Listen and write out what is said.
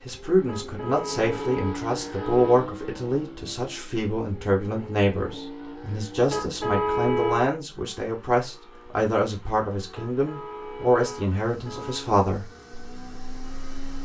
His prudence could not safely entrust the bulwark of Italy to such feeble and turbulent neighbours, and his justice might claim the lands which they oppressed either as a part of his kingdom or as the inheritance of his father.